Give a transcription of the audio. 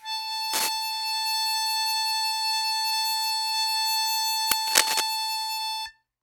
(no speech)